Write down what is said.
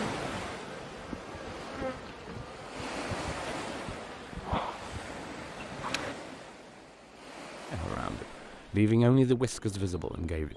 Around it, leaving only the whiskers visible, and gave